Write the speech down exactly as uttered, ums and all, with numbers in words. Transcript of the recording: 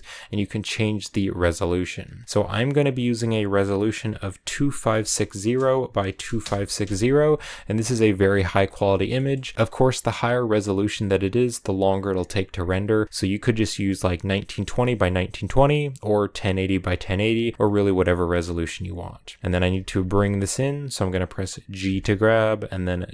and you can change the resolution. So I'm going to be using a resolution of two five six zero by two five six zero, and this is a very high quality image. Of course, the higher resolution that it is, the longer it'll take to render. So you could just use like nineteen twenty by nineteen twenty or ten eighty by ten eighty, or really whatever resolution you want. And then I need to bring this in. So I'm going to press G to grab and then